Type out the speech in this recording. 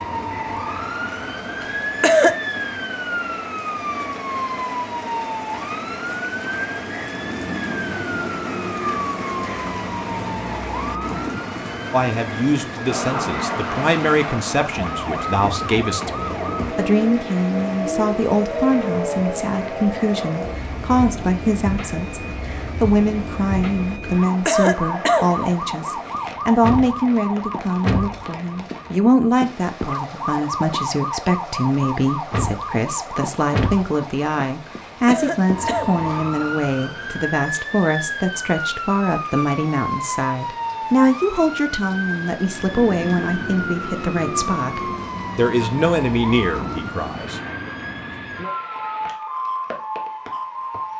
I have used the senses, the primary conceptions which thou gavest me. A dream came, and I saw the old farmhouse in sad confusion, caused by his absence, the women crying, the men sober, all anxious, and all making ready to come and look for him. "You won't like that part of the fun as much as you expect to, maybe," said Chris, with a sly twinkle of the eye, as he glanced at Corning and then away to the vast forest that stretched far up the mighty mountain's side. "Now you hold your tongue and let me slip away when I think we've hit the right spot." "There is no enemy near," he cries.